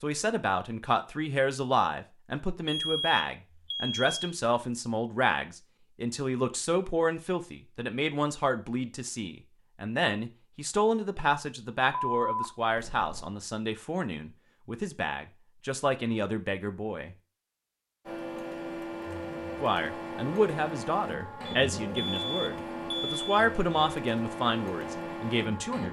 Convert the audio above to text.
So he set about and caught 3 hares alive, and put them into a bag, and dressed himself in some old rags, until he looked so poor and filthy that it made one's heart bleed to see. And then he stole into the passage at the back door of the squire's house on the Sunday forenoon, with his bag, just like any other beggar boy. Squire, and would have his daughter, as he had given his word. But the squire put him off again with fine words, and gave him 200